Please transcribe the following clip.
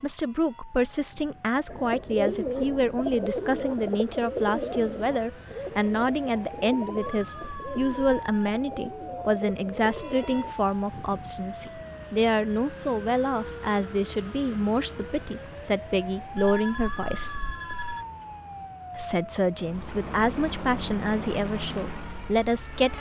Mr. Brooke, persisting as quietly as if he were only discussing the nature of last year's weather, and nodding at the end with his usual amenity, was an exasperating form of obstinacy. "They are no so well off as they should be, more's the pity," said Peggy, lowering her voice. Said Sir James, with as much passion as he ever showed. "Let us get